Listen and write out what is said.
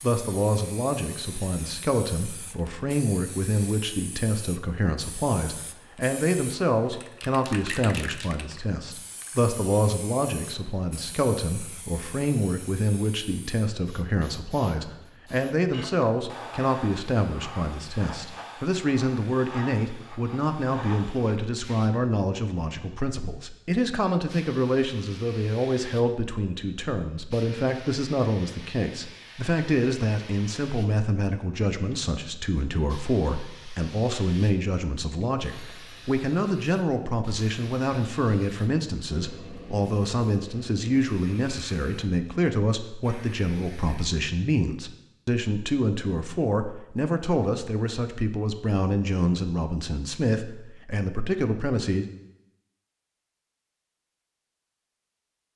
Thus, the laws of logic supply the skeleton or framework within which the test of coherence applies, and they themselves cannot be established by this test. Thus, the laws of logic supply the skeleton or framework within which the test of coherence applies, and they themselves cannot be established by this test. For this reason, the word innate would not now be employed to describe our knowledge of logical principles. It is common to think of relations as though they always held between two terms, but in fact this is not always the case. The fact is that in simple mathematical judgments, such as 2 and 2 are 4, and also in many judgments of logic, we can know the general proposition without inferring it from instances, although some instance is usually necessary to make clear to us what the general proposition means. Proposition 2 and 2 are 4 never told us there were such people as Brown and Jones and Robinson and Smith, and the particular premises